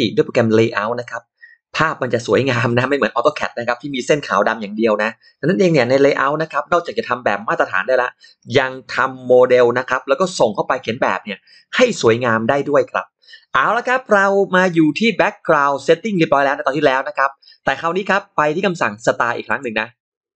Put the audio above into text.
ด้วยโปรแกรม Layout นะครับภาพมันจะสวยงามนะไม่เหมือน AutoCAD นะครับที่มีเส้นขาวดำอย่างเดียวนะดังนั้นเองเนี่ยใน Layout นะครับนอกจากจะทำแบบมาตรฐานได้ละยังทำโมเดลนะครับแล้วก็ส่งเข้าไปเขียนแบบเนี่ยให้สวยงามได้ด้วยครับเอาละครับเรามาอยู่ที่ Background Setting เรียบร้อยแล้วในตอนที่แล้วนะครับแต่คราวนี้ครับไปที่คำสั่ง Style อีกครั้งหนึ่งนะ